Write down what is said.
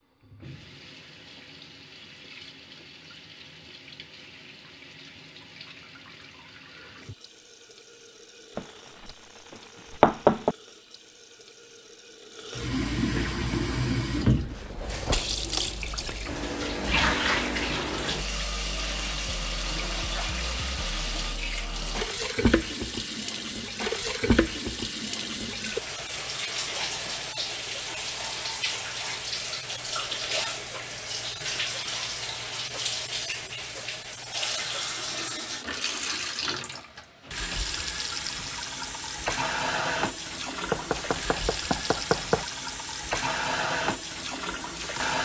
(no speech)